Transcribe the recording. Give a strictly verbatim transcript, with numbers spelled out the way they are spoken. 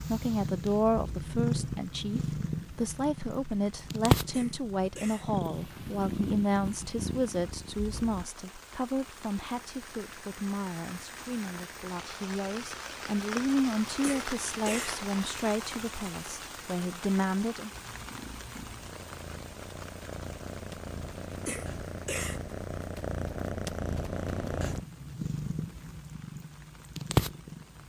Knocking at the door of the first and chief, the slave who opened it left him to wait in a hall, while he announced his visit to his master. Covered from head to foot with mire and streaming with blood, he rose, and leaning on two of his slaves, went straight to the palace, where he demanded